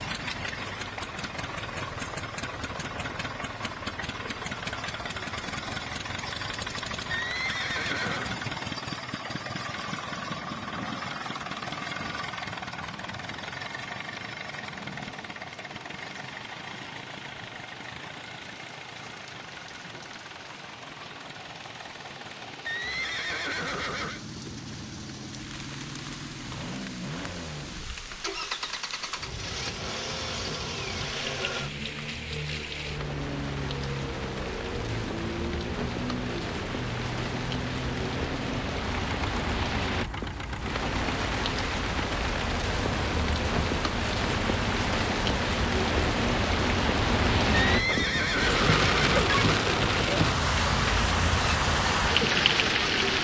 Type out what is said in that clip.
(no speech)